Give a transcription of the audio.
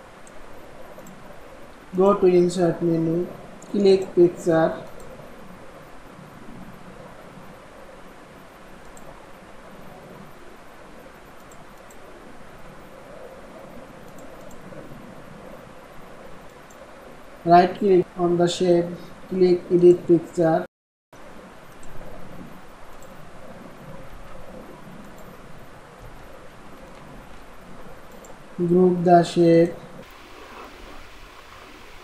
Go to insert menu, click picture, right click on the shape, click edit picture, group the shape,